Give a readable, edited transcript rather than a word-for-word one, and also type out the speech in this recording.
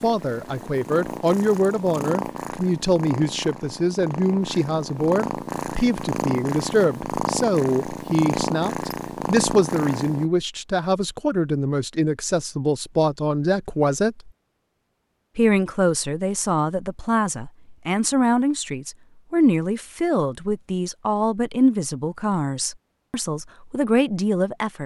"Father," I quavered, "on your word of honor, can you tell me whose ship this is and whom she has aboard?" Peeved at being disturbed. "So," he snapped, "this was the reason you wished to have us quartered in the most inaccessible spot on deck, was it?" Peering closer, they saw that the plaza and surrounding streets were nearly filled with these all but invisible cars. Parcels with a great deal of effort